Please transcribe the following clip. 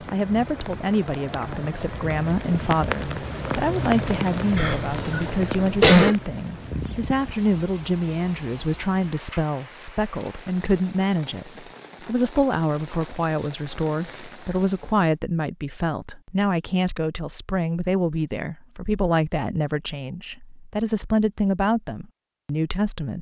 I have never told anybody about them except Grandma and Father, but I would like to have you know about them because you understand things. This afternoon little Jimmy Andrews was trying to spell speckled and couldn't manage it. It was a full hour before quiet was restored, but it was a quiet that might be felt. Now I can't go till spring, but they will be there, for people like that never change. That is the splendid thing about them. New Testament.